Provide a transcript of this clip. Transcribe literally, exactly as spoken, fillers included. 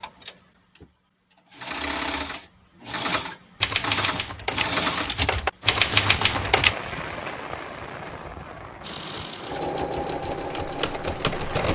(no speech)